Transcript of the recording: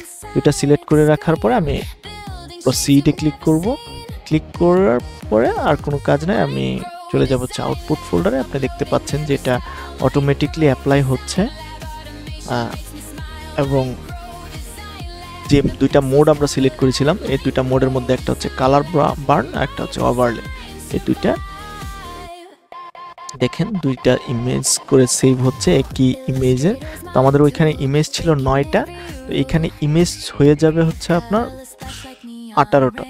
এটা সিলেক্ট করে রাখার পরে আমি প্রসিডে ক্লিক করব। ক্লিক করার পরে আর কোনো কাজ নাই, আমি চলে যাব হচ্ছে আউটপুট ফোল্ডারে। আপনি দেখতে পাচ্ছেন যে এটা অটোমেটিকলি অ্যাপ্লাই হচ্ছে এবং যে দুইটা মোড আমরা সিলেক্ট করেছিলাম এই দুইটা মোডের মধ্যে একটা হচ্ছে কালার বার্ন আর একটা হচ্ছে ওভারলে। এই দুইটা দেখেন দুইটা ইমেজ করে সেভ হচ্ছে একই ইমেজের। তো আমাদের ওইখানে ইমেজ ছিল 9টা, তো এখানে ইমেজ হয়ে যাবে হচ্ছে আপনার 18টা।